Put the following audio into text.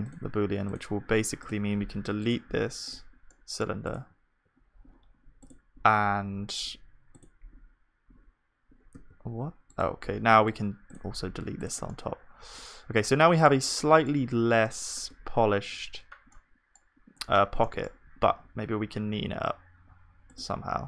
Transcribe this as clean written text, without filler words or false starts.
the boolean, which will basically mean we can delete this cylinder and what? Oh, okay, now we can also delete this on top. Okay, so now we have a slightly less polished pocket, but maybe we can neaten it up somehow.